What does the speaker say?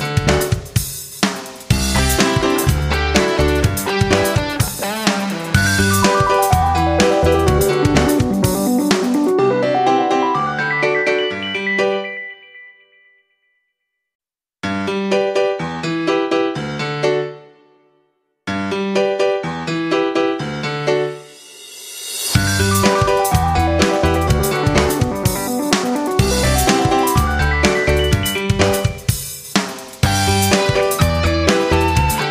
(no speech)